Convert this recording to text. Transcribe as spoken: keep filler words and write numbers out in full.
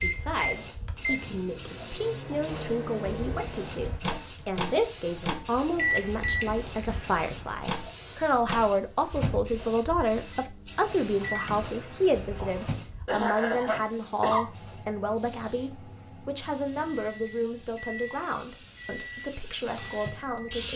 Besides, he could make his pink nose twinkle when he wanted to, and this gave him almost as much light as a firefly. Colonel Howard also told his little daughter of other beautiful houses he had visited, among them Haddon Hall and Welbeck Abbey, which has a number of the rooms built underground, with a picturesque old town which is